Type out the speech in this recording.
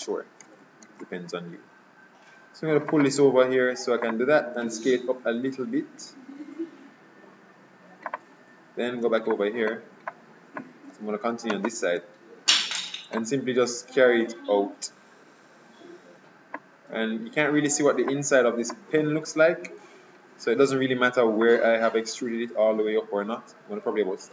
sure. Depends on you. So I'm going to pull this over here so I can do that and scale it up a little bit. Then go back over here. So I'm going to continue on this side and simply just carry it out. And you can't really see what the inside of this pen looks like, so it doesn't really matter where I have extruded it all the way up or not. I'm going to probably about